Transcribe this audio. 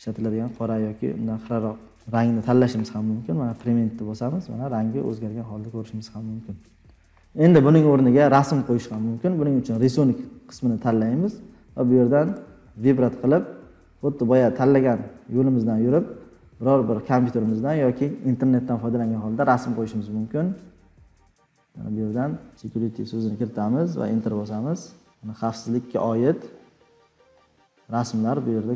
ishlatiladigan qora yoki undan xiraroq rangni tanlashimiz ham mumkin. Mana pigmentni bo'lsamiz, mana rangi o'zgargan holda ko'rishimiz ham mumkin. Endi buning o'rniga rasm qo'yish ham mumkin. Buning uchun risonik qismini tanlaymiz va bu yerdan vibrat qilib, xuddi boya tanlagan yo'limizdan yurib, biror bir kompyuterimizdan yoki internetdan foydalangan holda rasm qo'yishimiz mumkin. Mana bu yerdan security so'zini kiritamiz va enter bosamiz. Mana xavfsizlikka oid rasmlar bu yerda